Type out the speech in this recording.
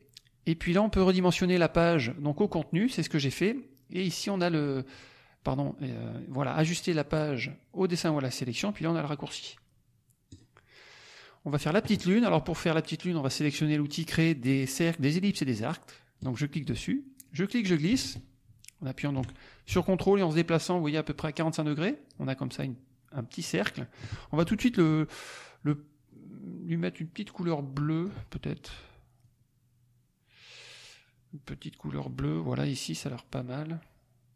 Et puis là, on peut redimensionner la page donc au contenu, c'est ce que j'ai fait. Et ici, on a ajuster la page au dessin ou à la sélection, puis là, on a le raccourci. On va faire la petite lune. Alors pour faire la petite lune, on va sélectionner l'outil créer des cercles, des ellipses et des arcs. Donc je clique dessus, je glisse, en appuyant donc sur CTRL et en se déplaçant, vous voyez à peu près à 45 degrés. On a comme ça un petit cercle. On va tout de suite lui mettre une petite couleur bleue, peut-être. Une petite couleur bleue, voilà, ici ça a l'air pas mal.